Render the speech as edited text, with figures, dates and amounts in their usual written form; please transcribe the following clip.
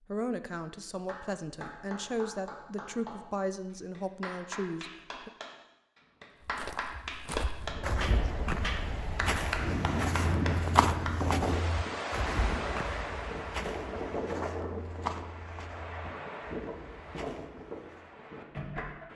Her own account is somewhat pleasanter and shows that the troop of bisons in hobnailed shoes